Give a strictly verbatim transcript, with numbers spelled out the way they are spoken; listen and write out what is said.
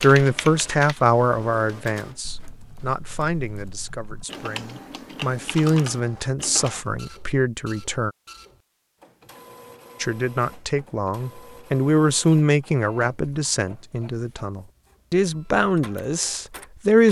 During the first half hour of our advance, not finding the discovered spring, my feelings of intense suffering appeared to return. It did not take long, and we were soon making a rapid descent into the tunnel. It is boundless. There is